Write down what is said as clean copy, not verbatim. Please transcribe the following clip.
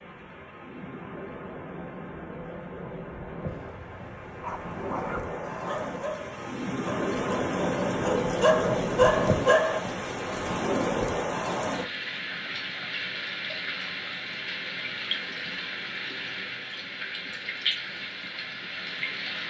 (no speech)